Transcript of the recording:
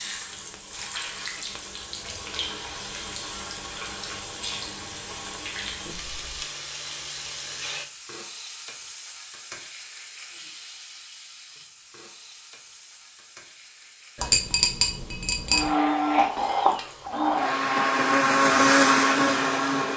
(no speech)